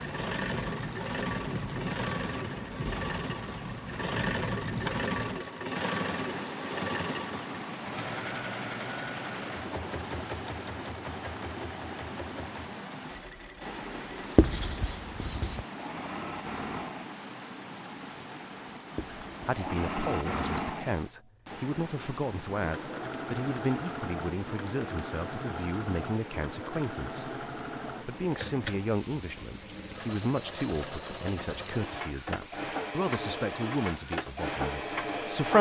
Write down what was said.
Had he been at Hull, as was the Count, he would not have forgotten to add that he would have been equally willing to exert himself with the view of making the Count's acquaintance. But being simply a young Englishman, he was much too awkward for any such courtesy as that. I rather suspect a woman to be at the bottom of it. Sir